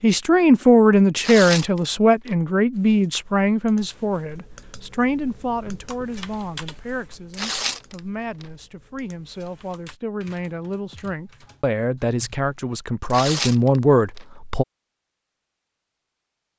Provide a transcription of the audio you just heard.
He strained forward in the chair until the sweat in great beads sprang from his forehead, strained and fought and tore at his bonds in a paroxysm of madness to free himself while there still remained a little strength. Declared that his character was comprised in one word,